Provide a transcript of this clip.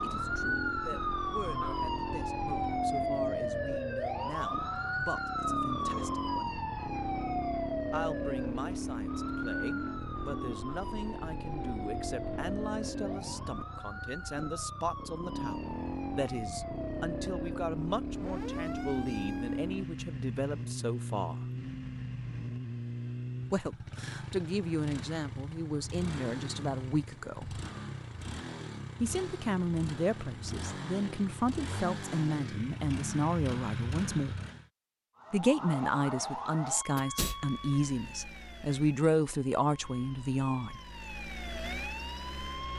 It is true that Werner had the best motive so far as we know now, but it's a fantastic one. I'll bring my science to play, but there's nothing I can do except analyze Stella's stomach contents and the spots on the towel. That is, until we've got a much more tangible lead than any which have developed so far. Well, to give you an example, he was in here just about a week ago. He sent the cameramen to their places, then confronted Phelps and Manton and the scenario writer once more. The gatemen eyed us with undisguised uneasiness as we drove through the archway into the yard.